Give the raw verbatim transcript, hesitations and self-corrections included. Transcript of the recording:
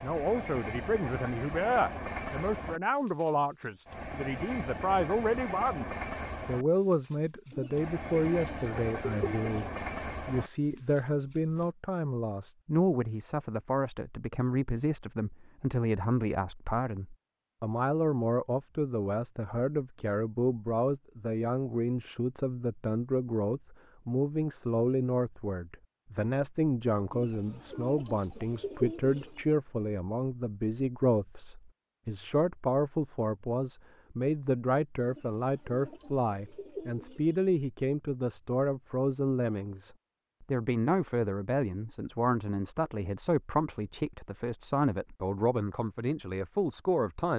Know also that he brings with him Hubert, the most renowned of all archers, that he deems the prize already won. The will was made the day before yesterday, I believe. You see, there has been no time lost. Nor would he suffer the forester to become repossessed of them until he had humbly asked pardon. A mile or more off to the west, a herd of caribou browsed the young green shoots of the tundra growth, moving slowly northward. The nesting juncos and snow buntings twittered cheerfully among the busy growths. His short, powerful forepaws made the dry turf and light turf fly, and speedily he came to the store of frozen lemmings. There had been no further rebellion since Warrenton and Stuteley had so promptly checked the first sign of it. Told Robin confidentially a full score of times